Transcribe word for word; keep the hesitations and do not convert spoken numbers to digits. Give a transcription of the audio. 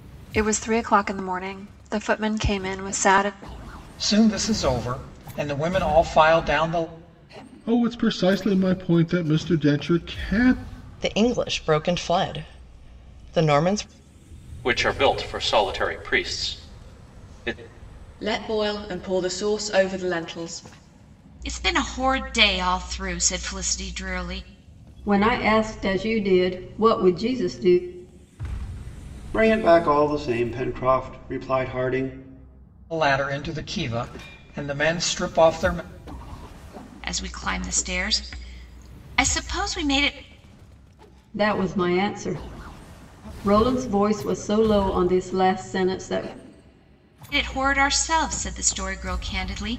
It was three o'clock in the morning. The footman came in with sad... Soon this is over, and the women all filed down the... Oh, it's precisely my point that Mister Densher can't... The English broke and fled. The Normans... Which are built for solitary priests. It... Let boil and pour the sauce over the lentils. It's been a horrid day all through, said Felicity drearily. When I asked, as you did, what would Jesus do? Bring it back all the same, Pencroft, replied Harding. A ladder into the kiva, and the men strip off their... As we climbed the stairs, I suppose we made it... That was my answer. Roland's voice was so low on this last sentence that... It horrid ourselves, said the Story Girl candidly.